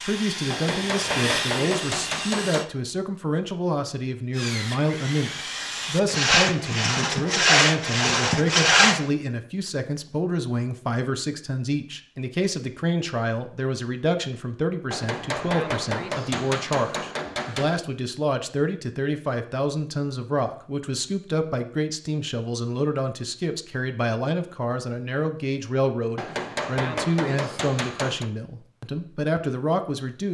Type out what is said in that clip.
Previous to the dumping of the script, the rolls were speeded up to a circumferential velocity of nearly a mile a minute, thus imparting to them the terrific momentum that would break up easily in a few seconds boulders weighing 5 or 6 tons each. In the case of the crane trial, there was a reduction from 30% to 12% of the ore charge. The blast would dislodge 30 to 35,000 tons of rock, which was scooped up by great steam shovels and loaded onto skips carried by a line of cars on a narrow-gauge railroad running to and from the crushing mill. But after the rock was reduced,